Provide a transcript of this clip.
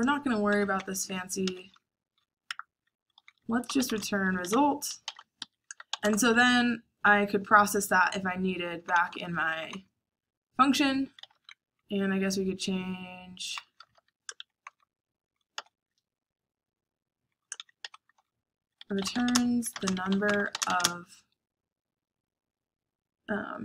We're not going to worry about this fancy. Let's just return result. And so then I could process that if I needed back in my function. And I guess we could change returns the number of